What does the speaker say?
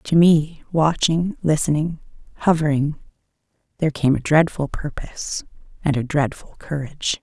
To me, watching, listening, hovering, there came a dreadful purpose and a dreadful courage.